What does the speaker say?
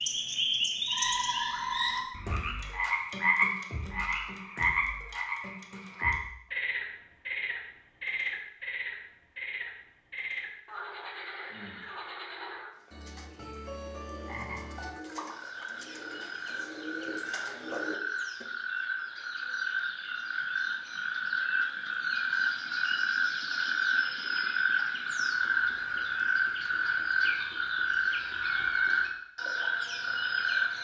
(no speech)